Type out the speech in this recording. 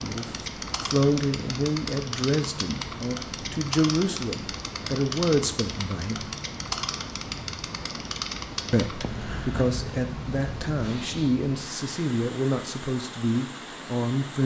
would have flown to him at Dresden or to Jerusalem at a word spoken by him. Because at that time she and Cecilia were not supposed to be on